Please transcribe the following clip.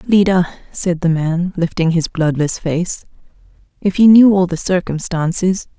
"Leader," said the man, lifting his bloodless face, "if you knew all the circumstances,